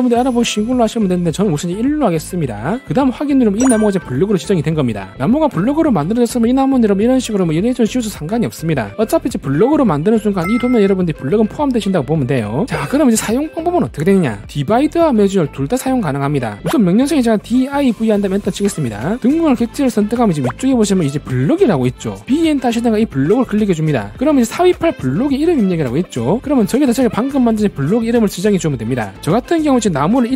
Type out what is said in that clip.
여러분들 알아보시고 하시면 되는데 저는 우선 1로 하겠습니다. 그 다음 확인 누르면 이 나무가 이제 블록으로 지정이 된 겁니다. 나무가 블록으로 만들어졌으면 이 나무는 여러분 이런 식으로 뭐 이래저래 지워도 상관이 없습니다. 어차피 이제 블록으로 만드는 순간 이 도면 여러분들이 블록은 포함되신다고 보면 돼요. 자, 그럼 이제 사용 방법은 어떻게 되느냐? 디바이드와 메주얼 둘 다 사용 가능합니다. 우선 명령성에 제가 DIV 한 다음에 엔터 치겠습니다. 등분할 객지를 선택하면 이제 위쪽에 보시면 이제 블록이라고 있죠. BENT 하시다가 이 블록을 클릭해줍니다. 그러면 이제 428 블록의 이름 입력이라고 있죠. 그러면 저기다 제가 방금 만든 블록 이름을 지정해 주면 됩니다. 저 같은 경우 이제 나무를